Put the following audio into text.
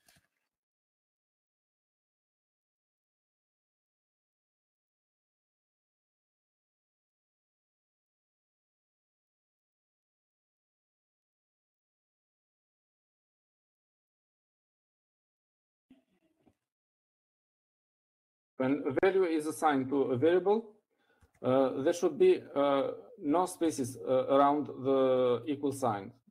When a value is assigned to a variable, there should be no spaces around the equal sign.